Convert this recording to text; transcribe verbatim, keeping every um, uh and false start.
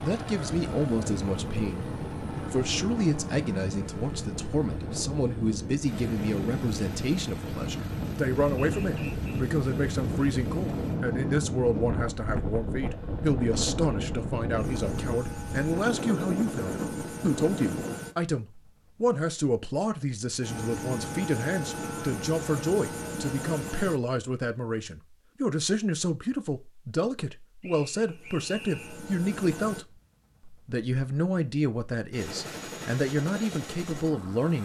That gives me almost as much pain, for surely it's agonizing to watch the torment of someone who is busy giving me a representation of pleasure. They run away from it, because it makes them freezing cold, and in this world one has to have warm feet. He'll be astonished to find out he's a coward, and will ask you how you felt. Who told you? Item. One has to applaud these decisions with one's feet and hands, to jump for joy, to become paralyzed with admiration. Your decision is so beautiful, delicate, well said, perceptive, uniquely felt. That you have no idea what that is, and that you're not even capable of learning